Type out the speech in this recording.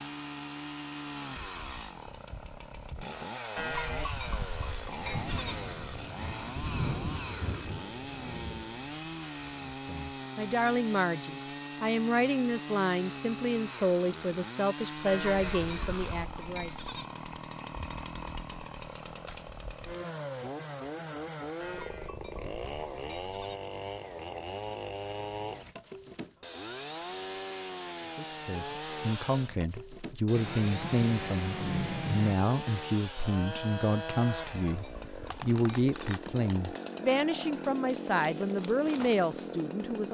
My darling Margie, I am writing this line simply and solely for the selfish pleasure I gain from the act of writing. And conquered, you would have been clean from it. And now, if you repent and God comes to you, you will yet be clean. Vanishing from my side when the burly male student who was